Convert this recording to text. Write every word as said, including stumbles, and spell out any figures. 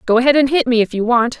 Go ahead and hit me if you want.